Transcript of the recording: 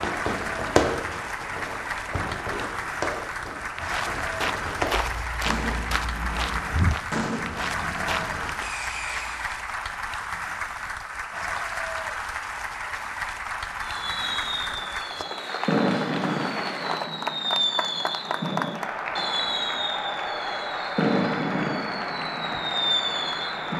(no speech)